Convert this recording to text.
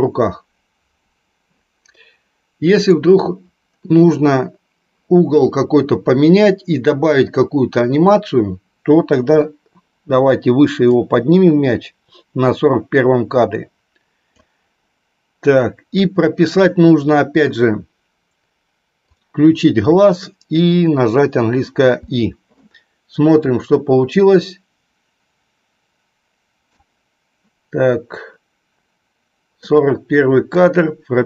руках. Если вдруг нужно угол какой-то поменять и добавить какую-то анимацию, то тогда давайте выше его поднимем мяч на 41 кадре. Так, и прописать нужно опять же включить глаз и нажать английское «И». Смотрим, что получилось. Так, 41 кадр.